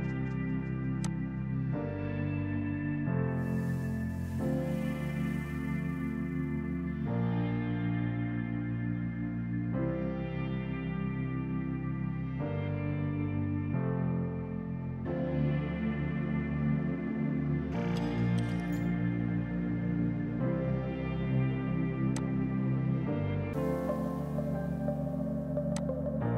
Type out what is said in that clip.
(no speech)